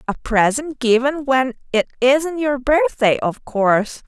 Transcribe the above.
A present given when it isn't your birthday, of course.